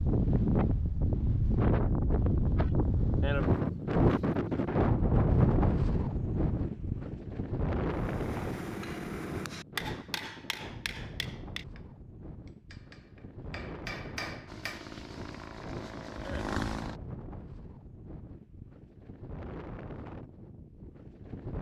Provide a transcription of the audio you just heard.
(no speech)